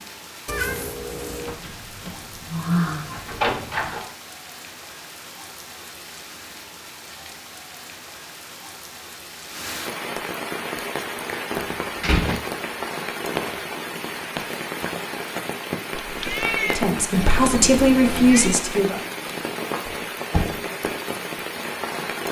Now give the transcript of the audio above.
Tense and positively refuses to give up.